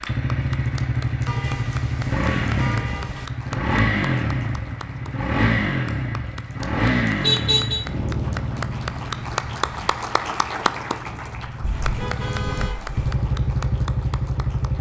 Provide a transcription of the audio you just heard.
(no speech)